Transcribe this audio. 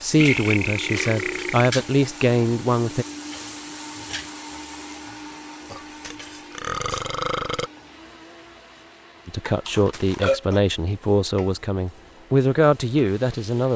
"See, De Winter," she said, "I have at least gained one thing." To cut short the explanation he foresaw was coming. "With regard to you, that is another